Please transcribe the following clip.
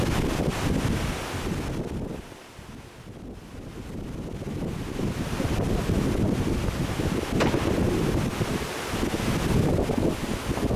(no speech)